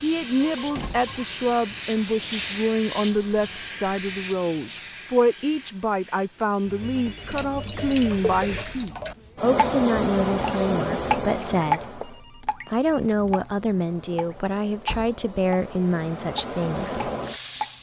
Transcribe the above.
He had nibbled at the shrubs and bushes growing on the left side of the road, for at each bite I found the leaves cut off clean by his teeth. Oaks did not notice Langmore, but said, "I don't know what other men do, but I have tried to bear in mind such things."